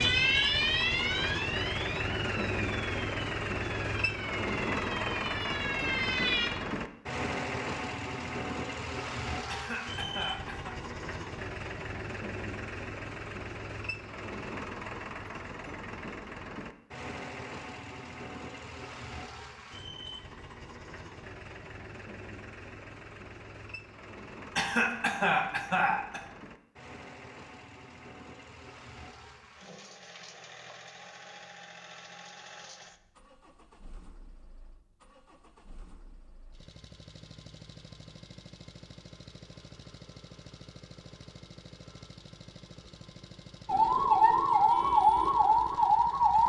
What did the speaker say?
(no speech)